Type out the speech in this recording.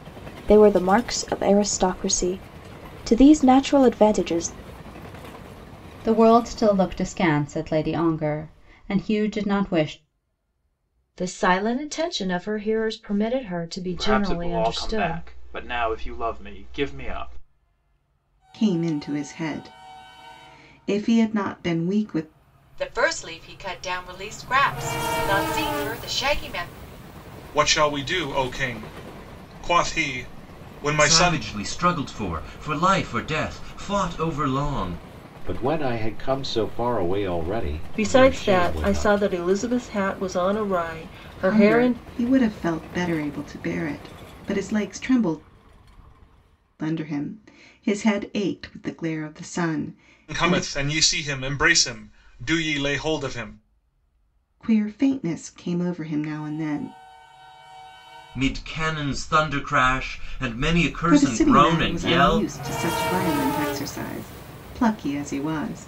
They were the marks of aristocracy. To these natural advantages the world still looked askance at Lady Ongar, and Hugh did not wish. The silent attention of her hearers permitted her to be generally understood. Perhaps it will all come back, but now if you love me, give me up. Came into his head. If he had not been weak with... The first leaf he cut down released scraps. Not seeing her, the Shaggy Man... What shall we do, O king? Quoth he, when my savagely struggled for life or death, fought over long. But when I had come so far away already... Besides that, I saw that Elizabeth's hat was on awry. Her hair and... He would have felt better able to bear it, but his legs trembled under him. His head ached with the glare of the sun. Cometh, and ye see him, embrace him. Do ye lay hold of him. Queer faintness came over him now and then. Mid cannon's thunder crash, and many a cursing groan and yell... Used to such violent exercise, plucky as he was.